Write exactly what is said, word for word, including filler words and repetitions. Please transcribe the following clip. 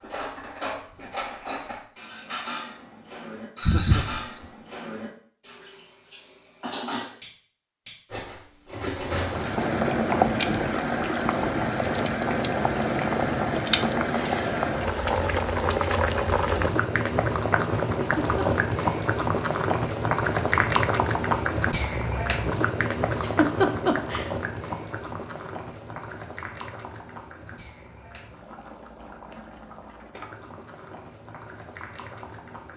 (no speech)